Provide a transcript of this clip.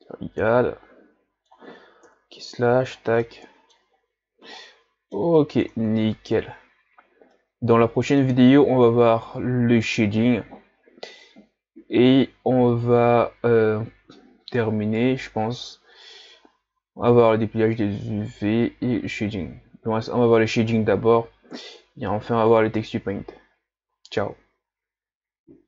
Regarde. Qui slash, tac. Ok, nickel. Dans la prochaine vidéo, on va voir le shading. Et on va terminer, je pense. On va voir le dépliage des UV et le shading. On va voir le shading d'abord. Et enfin, on va voir le texture paint. Ciao.